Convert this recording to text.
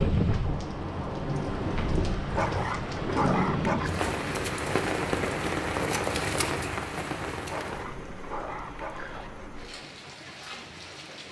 (no speech)